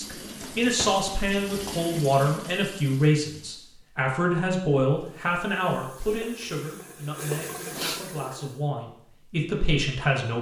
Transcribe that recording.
In a saucepan with cold water and a few raisins. After it has boiled half an hour, put in sugar, nutmeg, and half a glass of wine. If the patient has no